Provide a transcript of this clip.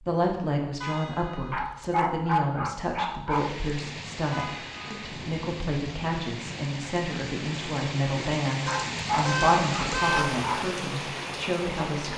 The left leg was drawn upward so that the knee almost touched the bullet-pierced stomach. Nickel-plated catches in the center of the inch-wide metal band on the bottom of the copper-neck curtain showed how the